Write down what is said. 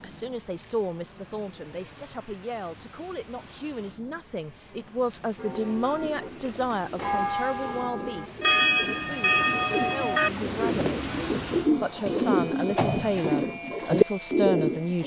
As soon as they saw Mr. Thornton, they set up a yell. To call it not human is nothing. It was as the demoniac desire of some terrible wild beast for the food that is withheld from his rabbit. But her son, a little paler, a little sterner than usual.